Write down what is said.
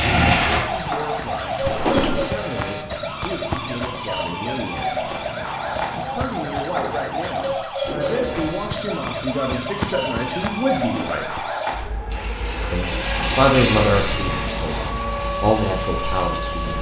Father and mother are to be forsaken, all natural power to be given.